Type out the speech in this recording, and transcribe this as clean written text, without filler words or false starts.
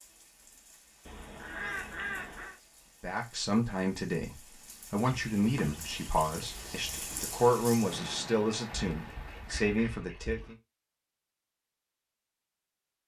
Back sometime today. I want you to meet him, she paused. The courtroom was as still as a tomb, saving for the ticking.